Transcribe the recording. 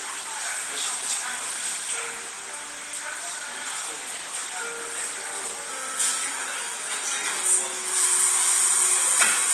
(no speech)